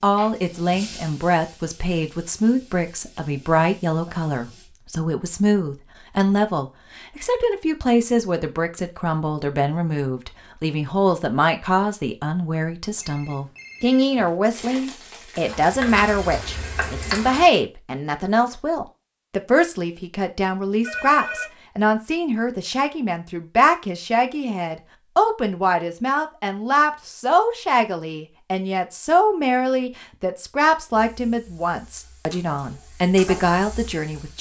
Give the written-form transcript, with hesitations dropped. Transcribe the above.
All its length and breadth was paved with smooth bricks of a bright yellow color, so it was smooth and level, except in a few places where the bricks had crumbled or been removed, leaving holes that might cause the unwary to stumble. Singing or whistling, it doesn't matter which. Listen, behave, and nothing else will. The first leaf he cut down released Scraps, and on seeing her the Shaggy Man threw back his shaggy head, opened wide his mouth, and laughed so shaggily and yet so merrily that Scraps liked him at once. Trudging on, and they beguiled the journey with